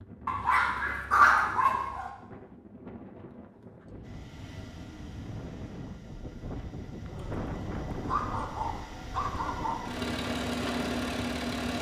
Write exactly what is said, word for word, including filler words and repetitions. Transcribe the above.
(no speech)